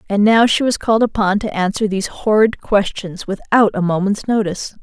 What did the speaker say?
And now she was called upon to answer these horrid questions without a moment's notice.